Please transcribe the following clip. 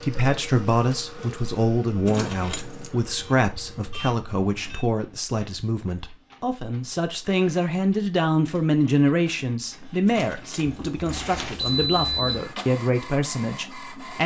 She patched her bodice, which was old and worn out, with scraps of calico which tore at the slightest movement. Often such things are handed down for many generations. The mayor seemed to be constructed on the bluff order, a great personage.